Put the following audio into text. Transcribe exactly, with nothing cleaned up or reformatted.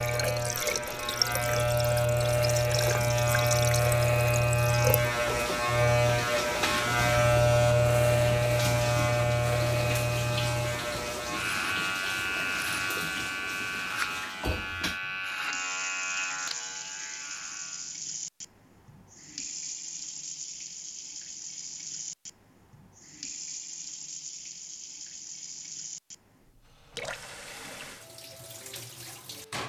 (no speech)